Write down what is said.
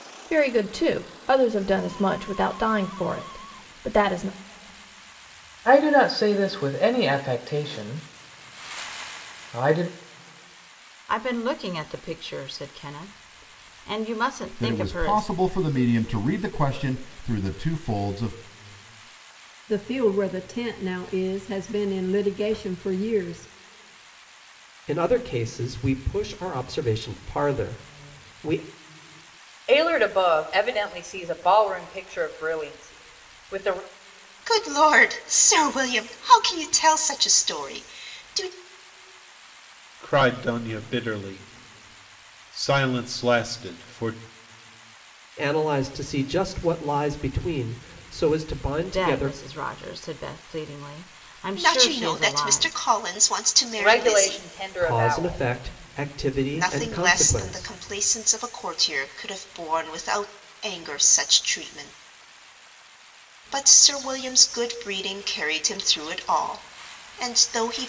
Very good too. Others have done as much without dying for it. But that is not... I do not say this with any affectation. I've been looking at the picture, said Kenneth. And you mustn't think of her as... It was possible for the medium to read the question through the two folds of... The field where the tent now is has been in litigation for years. In other cases, we push our observation farther. Eilert above evidently sees a ballroom picture of brilliancy. With the... Good Lord, Sir William, how can you tell such a story? Cried Doña bitterly. Silence lasted for... Analyzed to see just what lies between, so as to bind together... Mrs. Rogers, said Beth pleadingly. I'm sure she knows that Mr. Collins wants to marry Lizzie. Cause and effect, activity and consequence. Nothing less than the complacence of a courtier could have borne without anger such treatment. But Sir William's good breeding carried him through it all, and though he